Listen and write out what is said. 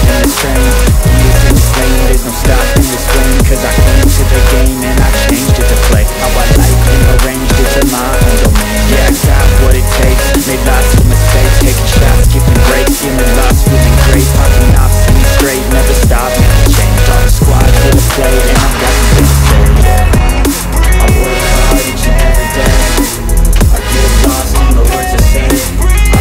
in this frame. Years enslaved, there's no stopping this flame. Cause I came to the game and I changed it to play how I like and arranged it to my own domain. Yeah, I got what it takes, made lots of mistakes, taking shots, skipping breaks, feeling lost, feeling great, popping off, sitting straight, never stop, never change. All the squad here to play and I've got something to say, yeah. I work hard each and every day, I get lost in the words I say.